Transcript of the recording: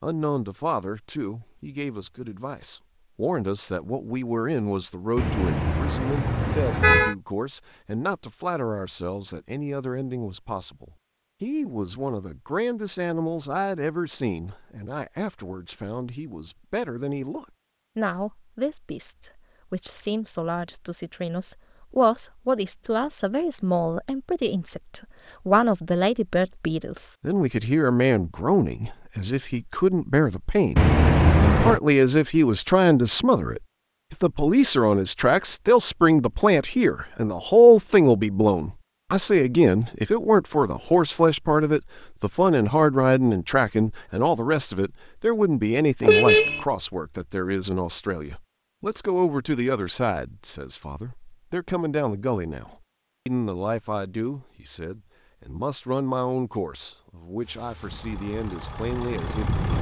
Unknown to Father, too, he gave us good advice. Warned us that what we were in was the road to imprisonment and death in due course, and not to flatter ourselves that any other ending was possible. He was one of the grandest animals I'd ever seen, and I afterwards found he was better than he looked. Now, this beast, which seemed so large to Citrinus, was what is to us a very small and pretty insect, one of the ladybird beetles. Then we could hear a man groaning, as if he couldn't bear the pain, and partly as if he was trying to smother it. If the police are on his tracks, they'll spring the plant here, and the whole thing will be blown. I say again, if it weren't for the horseflesh part of it, the fun in hard riding and tracking, and all the rest of it, there wouldn't be anything like the crosswork that there is in Australia. Let's go over to the other side, says Father. They're coming down the gully now. Leading the life I do, he said, and must run my own course, of which I foresee the end as plainly as if it was